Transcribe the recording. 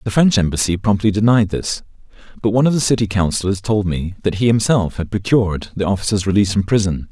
The French embassy promptly denied this, but one of the city councillors told me that he himself had procured the officer's release from prison